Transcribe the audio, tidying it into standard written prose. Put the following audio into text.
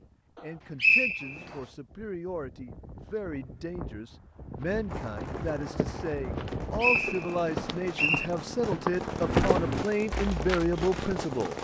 and contentions for superiority very dangerous. Mankind, that is to say, all civilized nations, have settled it upon a plain invariable principle,